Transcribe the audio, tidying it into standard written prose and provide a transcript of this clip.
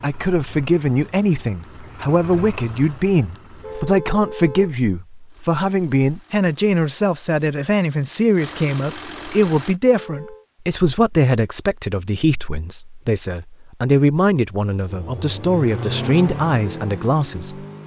I could have forgiven you anything, however wicked you'd been. But I can't forgive you for having been... Hannah Jane herself said that if anything serious came up, it would be different. It was what they had expected of the Heath twins, they said, and they reminded one another of the story of the strained eyes and the glasses.